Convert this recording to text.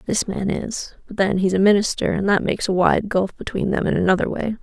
This man is, but then he's a minister, and that makes a wide gulf between them in another way.